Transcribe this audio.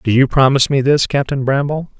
Do you promise me this, Captain Bramble?"